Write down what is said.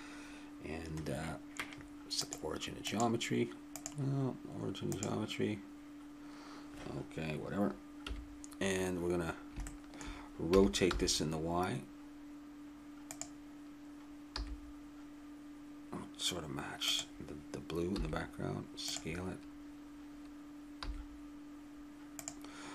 and set the origin of geometry. Origin of geometry. Okay, whatever. And we're gonna rotate this in the Y. Sort of match the blue in the background. Scale it.